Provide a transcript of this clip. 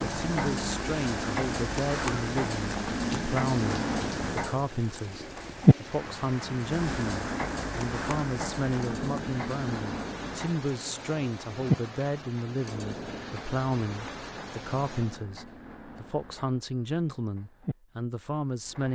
It seemed strange to hold the dead in the living, the plowmen, the carpenters, the fox-hunting gentlemen, and the farmers smelling of muck and bramble. Timbers strained to hold the dead in the living, the plowmen, the carpenters, the fox-hunting gentlemen, and the farmers smelling